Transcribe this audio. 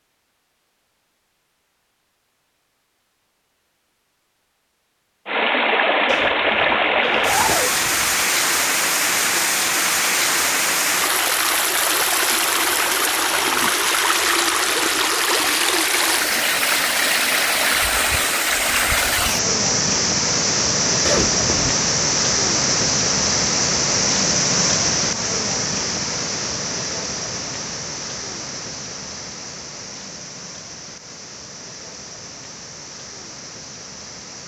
(no speech)